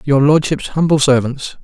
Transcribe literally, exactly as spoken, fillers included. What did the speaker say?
Your lordship's humble servants.